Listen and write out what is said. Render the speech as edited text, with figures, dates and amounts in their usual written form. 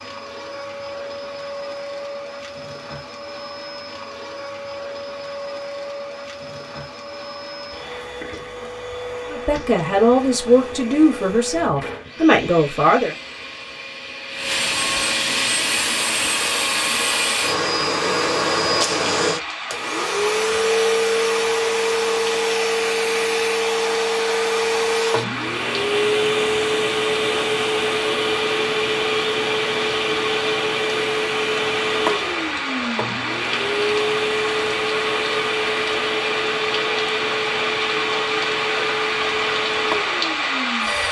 Rebecca had all this work to do for herself. I might go farther.